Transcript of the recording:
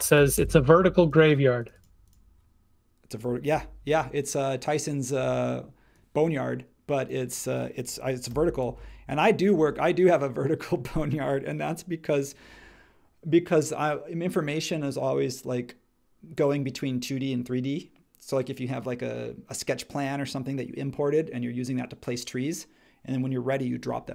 says it's a vertical graveyard. It's a yeah. It's Tyson's boneyard, but it's vertical. And I do have a vertical boneyard, and that's because information is always like going between 2D and 3D. So like if you have like a sketch plan or something that you imported and you're using that to place trees, and then when you're ready, you drop them.